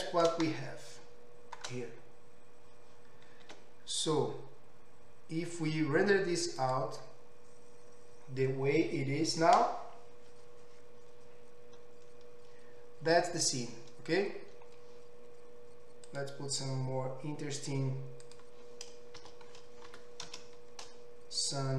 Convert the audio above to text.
what we have here. So if we render this out the way it is now, that's the scene. Okay, let's put some more interesting sun